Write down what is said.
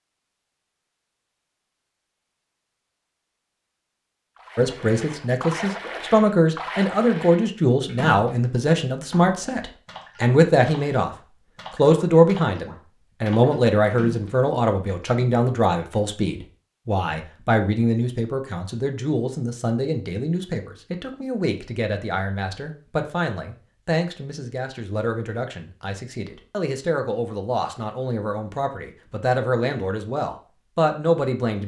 bracelets, necklaces, stomachers, and other gorgeous jewels now in the possession of the smart set. And with that he made off, closed the door behind him, and a moment later I heard his infernal automobile chugging down the drive at full speed. Why, by reading the newspaper accounts of their jewels in the Sunday and daily newspapers. It took me a week to get at the Iron Master, but finally, thanks to Mrs. Gaster's letter of introduction, I succeeded. Ellie hysterical over the loss not only of her own property, but that of her landlord as well. But nobody blamed